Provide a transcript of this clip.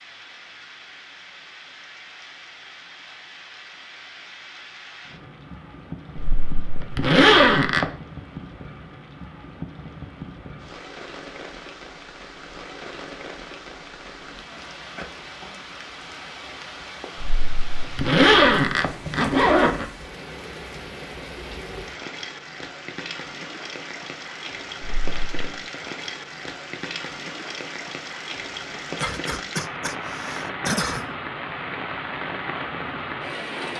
(no speech)